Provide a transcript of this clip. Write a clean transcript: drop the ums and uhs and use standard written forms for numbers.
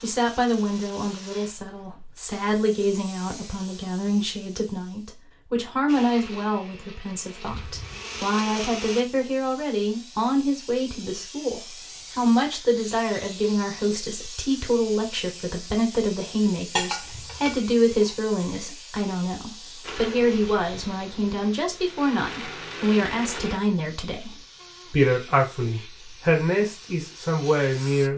He sat by the window on the little settle, sadly gazing out upon the gathering shades of night, which harmonized well with her pensive thought. Why, I had the vicar here already, on his way to the school. How much the desire of giving our hostess a teetotal lecture for the benefit of the haymakers had to do with his earliness, I don't know. But here he was when I came down just before 9, and we are asked to dine there today. Peter artfully. Her nest is somewhere near